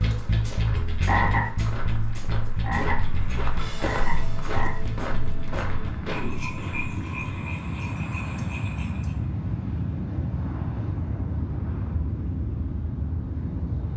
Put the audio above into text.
(no speech)